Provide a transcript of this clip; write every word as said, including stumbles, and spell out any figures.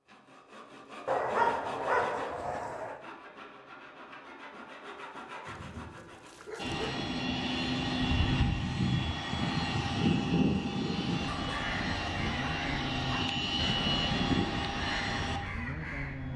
(no speech)